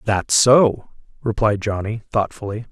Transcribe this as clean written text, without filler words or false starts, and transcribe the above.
"That's so," replied Johnny, thoughtfully.